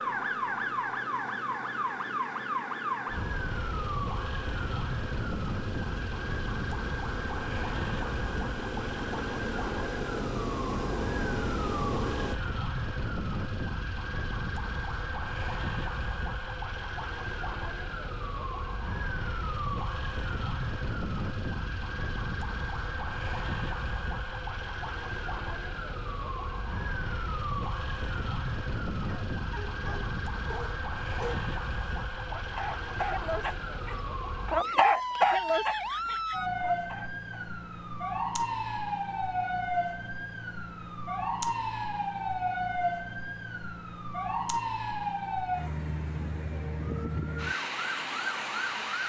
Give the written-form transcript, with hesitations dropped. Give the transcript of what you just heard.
(no speech)